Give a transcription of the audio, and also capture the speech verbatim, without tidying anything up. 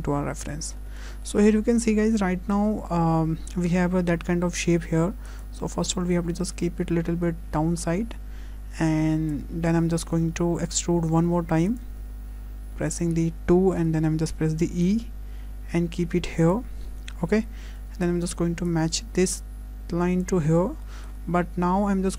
to our reference. So here you can see guys, right now um, we have uh, that kind of shape here. So first of all we have to just keep it a little bit downside, and then I'm just going to extrude one more time, pressing the two, and then I'm just press the E and keep it here. Okay, and then I'm just going to match this line to here, but now I'm just